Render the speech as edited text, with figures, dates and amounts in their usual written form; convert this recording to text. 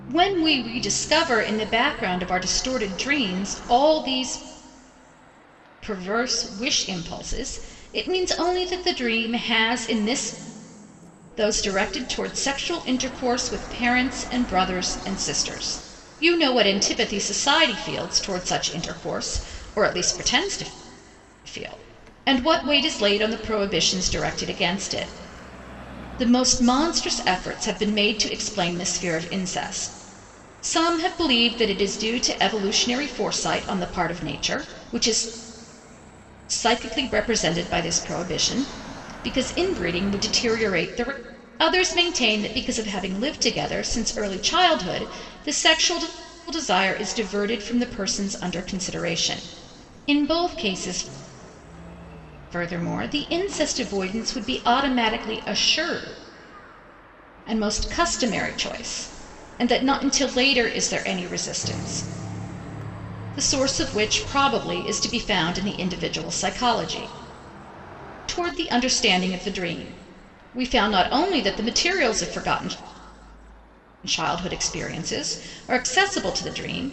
When we rediscover in the background of our distorted dreams all these perverse wish impulses, it means only that the dream has in this those directed towards sexual intercourse with parents and brothers and sisters. You know what antipathy society feels towards such intercourse, or at least pretends to feel, and what weight is laid on the prohibitions directed against it. The most monstrous efforts have been made to explain this fear of incest. Some have believed that it is due to evolutionary foresight on the part of nature, which is psychically represented by this prohibition, because inbreeding would deteriorate the race. Others maintain that because of having lived together since early childhood, the sexual desire is diverted from the persons under consideration. In both cases, furthermore, the incest avoidance would be automatically assured and most customary choice, and that not until later is there any resistance, the source of which probably is to be found in the individual psychology. Toward the understanding of the dream, we found not only that the materials of forgotten childhood experiences are accessible to the dream,